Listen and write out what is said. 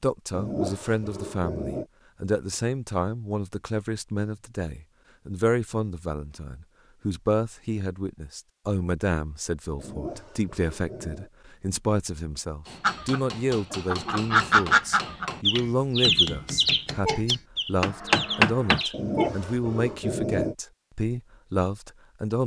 Doctor was a friend of the family, and at the same time one of the cleverest men of the day, and very fond of Valentine, whose birth he had witnessed. "Oh, madame," said Villefort, deeply affected, in spite of himself, "do not yield to those gloomy thoughts. You will long live with us, happy, loved, and honored, and we will make you forget. Happy, loved, and honored.